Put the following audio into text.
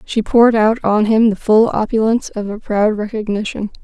She poured out on him the full opulence of a proud recognition.